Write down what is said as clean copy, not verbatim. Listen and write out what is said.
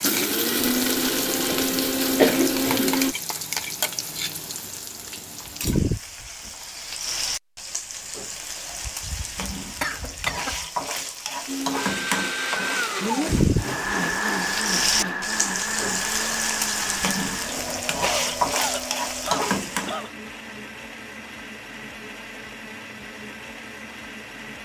(no speech)